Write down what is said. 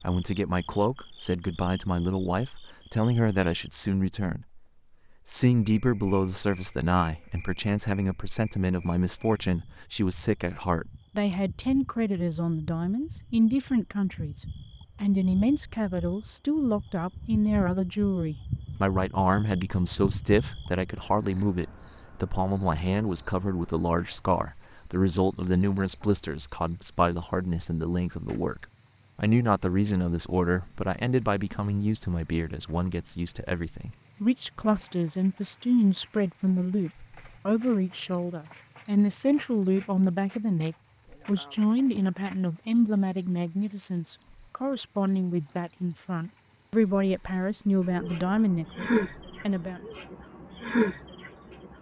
I went to get my cloak, said goodbye to my little wife, telling her that I should soon return. Seeing deeper below the surface than I, and perchance having a presentiment of my misfortune, she was sick at heart. They had 10 creditors on the diamonds in different countries, and an immense capital still locked up in their other jewelry. My right arm had become so stiff that I could hardly move it. The palm of my hand was covered with a large scar, the result of the numerous blisters caused by the hardness and the length of the work. I knew not the reason of this order, but I ended by becoming used to my beard as one gets used to everything. Rich clusters and festoons spread from the loop over each shoulder, and the central loop on the back of the neck was joined in a pattern of emblematic magnificence, corresponding with that in front. Everybody at Paris knew about the diamond necklace and about